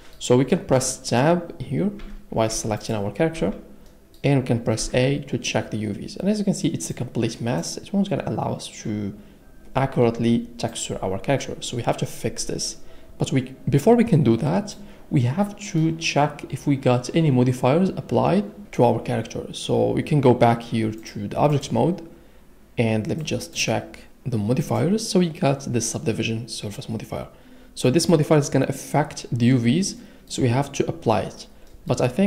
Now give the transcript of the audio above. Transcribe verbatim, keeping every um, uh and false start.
So we can press tab here while selecting our character, and we can press A to check the U Vs. And as you can see, it's a complete mess. It won't gonna allow us to accurately texture our character. So we have to fix this. But we, before we can do that, we have to check if we got any modifiers applied to our character. So we can go back here to the objects mode, and let me just check the modifiers. So we got the subdivision surface modifier. So this modifier is gonna affect the U Vs, so we have to apply it. But I think